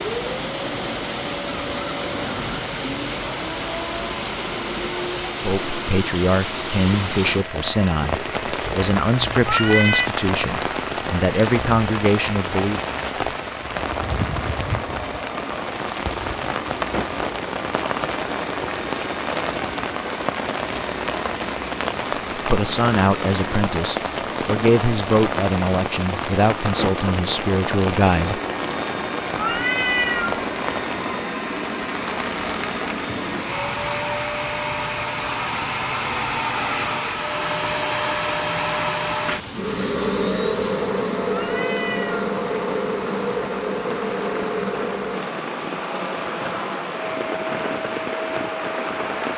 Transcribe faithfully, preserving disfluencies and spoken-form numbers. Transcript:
Pope, Patriarch, King, Bishop, or Synod was an unscriptural institution, and that every congregation of believers put a son out as apprentice, or gave his vote at an election without consulting his spiritual guide.